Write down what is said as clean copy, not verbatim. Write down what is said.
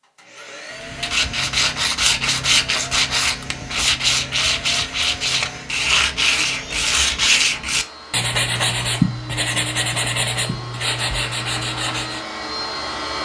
(no speech)